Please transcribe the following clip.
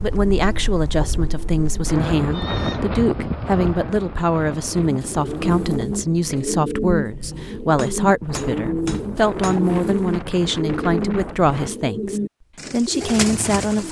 But when the actual adjustment of things was in hand, the Duke, having but little power of assuming a soft countenance and using soft words, while his heart was bitter, felt on more than one occasion inclined to withdraw his thanks. Then she came and sat on a